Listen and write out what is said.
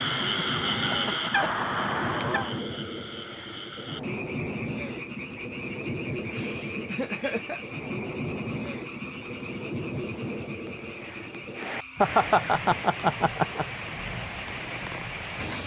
Oh.